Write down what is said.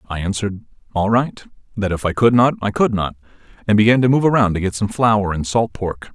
I answered, all right, that if I could not, I could not, and began to move around to get some flour and salt pork.